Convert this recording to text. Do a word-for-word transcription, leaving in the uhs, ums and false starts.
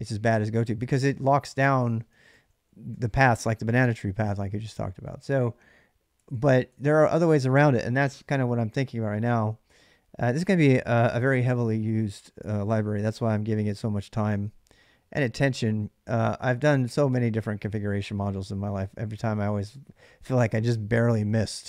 it's as bad as GoTo because it locks down the paths like the banana tree path, like I just talked about. So, but there are other ways around it. And that's kind of what I'm thinking about right now. Uh, this is going to be a, a very heavily used uh, library. That's why I'm giving it so much time and attention. Uh, I've done so many different configuration modules in my life. Every time I always feel like I just barely missed.